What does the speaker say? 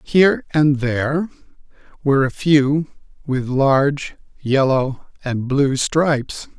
Here and there were a few with large yellow and blue stripes.